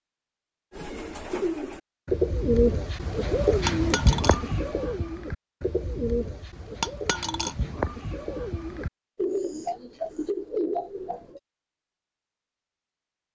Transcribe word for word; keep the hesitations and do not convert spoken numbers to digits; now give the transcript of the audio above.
(no speech)